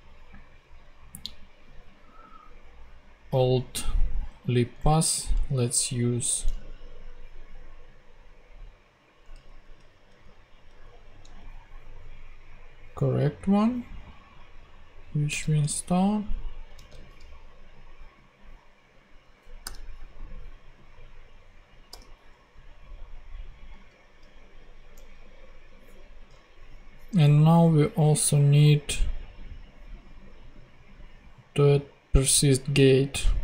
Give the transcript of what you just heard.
Alt libpass. Let's use correct one, which we install. And now we also need the persist gate.